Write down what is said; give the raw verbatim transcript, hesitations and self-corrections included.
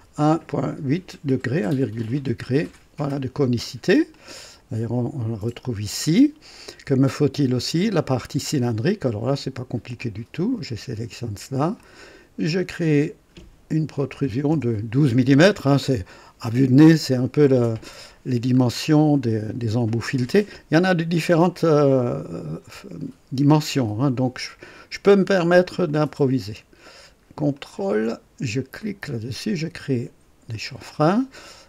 un virgule huit degrés, un virgule huit degrés voilà, de conicité. D'ailleurs, on, on la retrouve ici. Que me faut-il aussi? La partie cylindrique. Alors là, c'est pas compliqué du tout. Je sélectionne cela. Je crée une protrusion de douze millimètres. Hein, à vue de nez, c'est un peu la, les dimensions des, des embouts filetés. Il y en a de différentes euh, dimensions. Hein, donc, je, je peux me permettre d'improviser. Contrôle, je clique là-dessus, je crée des chanfreins.